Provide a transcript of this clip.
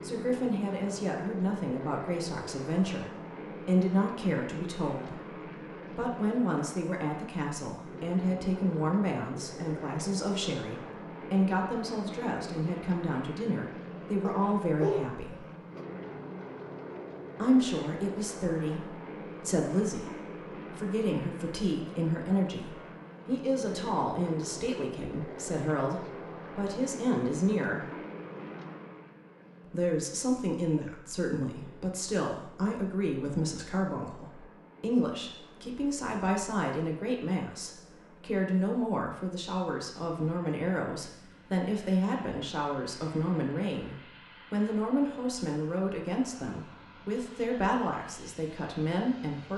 Sir Griffin had as yet heard nothing about Greystock's adventure, and did not care to be told. But when once they were at the castle, and had taken warm baths and glasses of sherry, and got themselves dressed and had come down to dinner, they were all very happy. "I'm sure it was 30, said Lizzie, forgetting her fatigue in her energy. "He is a tall and stately king," said Harold, "but his end is near." "There's something in that, certainly, but still, I agree with Mrs. Carbuncle. English, keeping side by side in a great mass, cared no more for the showers of Norman arrows than if they had been showers of Norman rain. When the Norman horsemen rode against them, with their battle axes they cut men and horses